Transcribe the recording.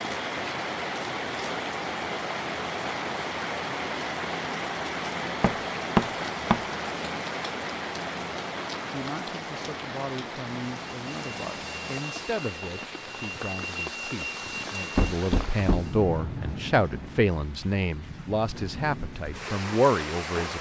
Do not take such body from me for another body. Instead of which, he grinded his teeth, went to the little panel door, and shouted Phelan's name. Lost his appetite from worry over his